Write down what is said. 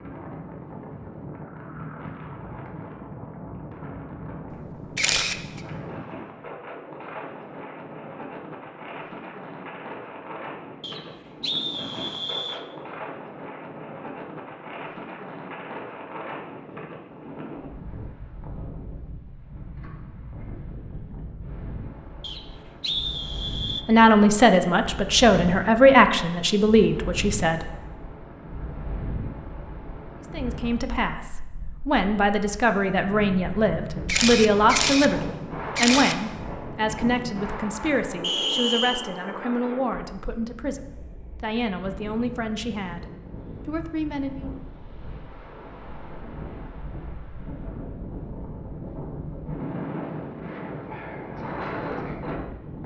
And not only said as much, but showed in her every action that she believed what she said. These things came to pass, when, by the discovery that Vrain yet lived, Lydia lost her liberty, and when, as connected with the conspiracy, she was arrested on a criminal warrant and put into prison, Diana was the only friend she had. 2 or 3 men in you.